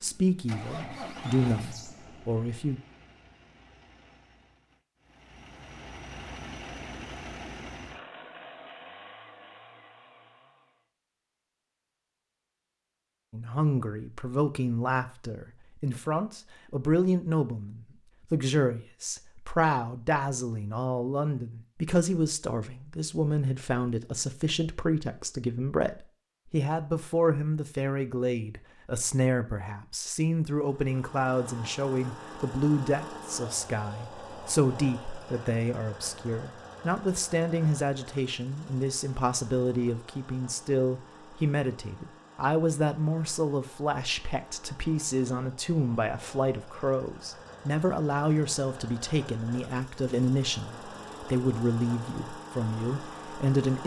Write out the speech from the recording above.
speak evil, do not. Or if you hungry, provoking laughter, in front a brilliant nobleman, luxurious, proud, dazzling all London. Because he was starving, this woman had found it a sufficient pretext to give him bread. He had before him the fairy glade, a snare perhaps, seen through opening clouds and showing the blue depths of sky, so deep that they are obscure. Notwithstanding his agitation and this impossibility of keeping still, he meditated. I was that morsel of flesh pecked to pieces on a tomb by a flight of crows. Never allow yourself to be taken in the act of inanition. They would relieve you from you, and at an